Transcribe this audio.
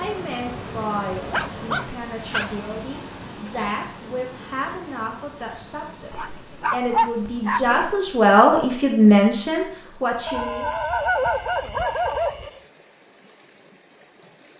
I meant by impenetrability that we've had enough of that subject. And it would be just as well if you'd mention what you mean.